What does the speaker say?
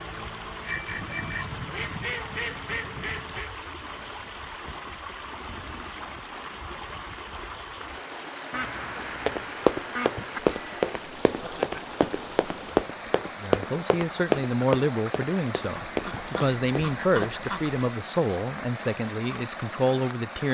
The articles, he is certainly the more liberal for doing so, because they mean first the freedom of the soul, and secondly its control over the tyranny